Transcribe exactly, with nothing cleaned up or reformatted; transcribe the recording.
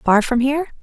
Far from here?